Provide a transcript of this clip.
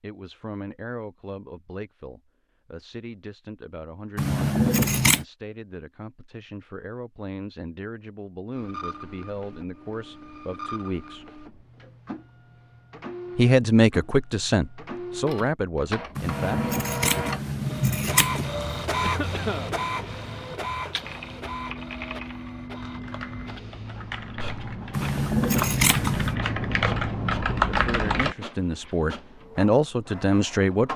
It was from an Aero Club of Blakeville, a city distant about 100 miles, and stated that a competition for aeroplanes and dirigible balloons was to be held in the course of 2 weeks. He had to make a quick descent. So rapid was it, in fact. In the sport, and also to demonstrate what